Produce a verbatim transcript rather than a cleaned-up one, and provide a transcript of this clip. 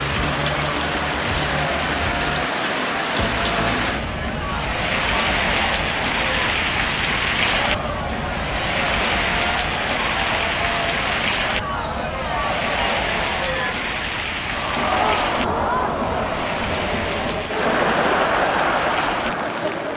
(no speech)